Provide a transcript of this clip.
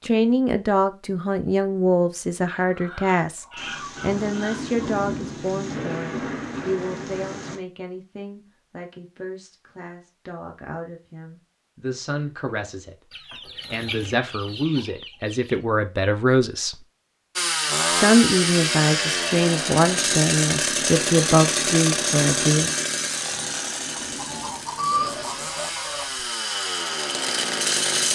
Training a dog to hunt young wolves is a harder task, and unless your dog is born for it, you will fail to make anything like a first-class dog out of him. The sun caresses it, and the zephyr woos it as if it were a bed of roses. Some even advise a strain of water sparrows with the above breed for a deer.